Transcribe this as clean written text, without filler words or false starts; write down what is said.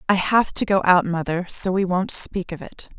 I have to go out, Mother, so we won't speak of it.